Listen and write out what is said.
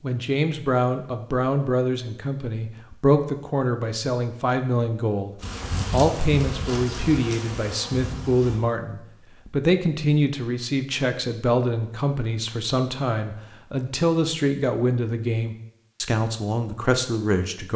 When James Brown of Brown Brothers and Company broke the corner by selling $5 million gold, all payments were repudiated by Smith, Gould and Martin, but they continued to receive checks at Belden & Companies for some time until the street got wind of the game. Scouts along the crest of the ridge to